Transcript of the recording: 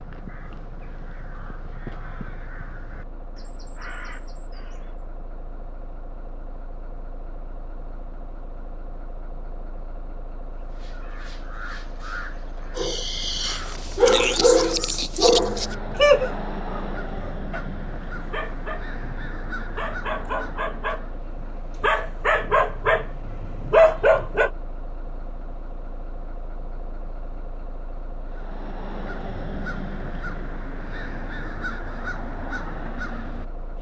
(no speech)